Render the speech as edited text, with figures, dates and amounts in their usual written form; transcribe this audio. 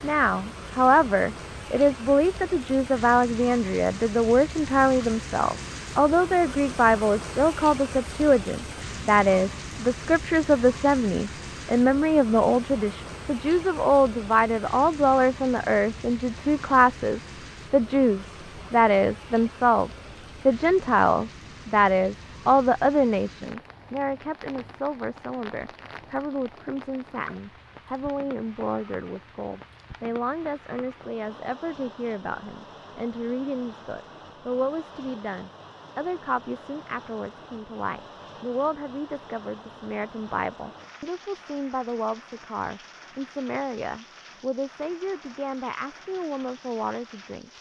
Now, however, it is believed that the Jews of Alexandria did the work entirely themselves. Although their Greek Bible is still called the Septuagint, that is, the Scriptures of the 70, in memory of the old tradition. The Jews of old divided all dwellers on the earth into two classes: the Jews, that is, themselves, the Gentiles, that is, all the other nations. They are kept in a silver cylinder, covered with crimson satin, heavily embroidered with gold. They longed as earnestly as ever to hear about him, and to read in his book. But what was to be done? Other copies soon afterwards came to light. The world had rediscovered the Samaritan Bible. This was seen by the well of Sychar, in Samaria, where the Savior began by asking a woman for water to drink.